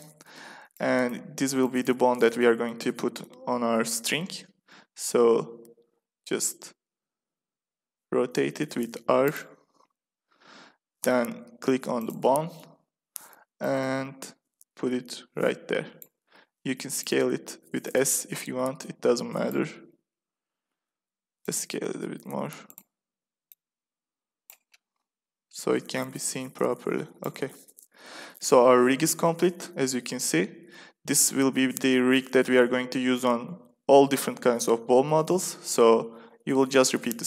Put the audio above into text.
and this will be the bond that we are going to put on our string. So just rotate it with R, then click on the bond and put it right there. You can scale it with S if you want, it doesn't matter. Let's scale it a bit more so it can be seen properly. Okay, so our rig is complete. As you can see, this will be the rig that we are going to use on all different kinds of ball models. So you will just repeat the